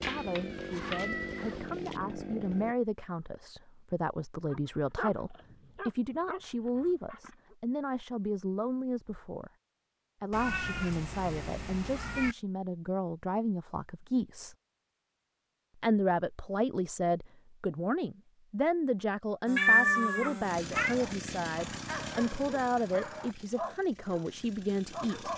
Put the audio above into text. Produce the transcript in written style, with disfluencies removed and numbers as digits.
father, she said, had come to ask you to marry the Countess, for that was the lady's real title. If you do not, she will leave us, and then I shall be as lonely as before. At last she came in sight of it, and just then she met a girl driving a flock of geese. And the rabbit politely said, "Good morning." Then the jackal unfastened a little bag that hung at his side, and pulled out of it a piece of honeycomb which he began to eat.